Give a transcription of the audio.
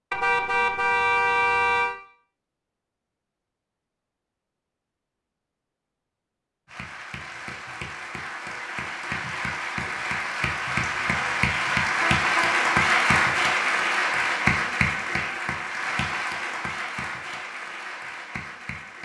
(no speech)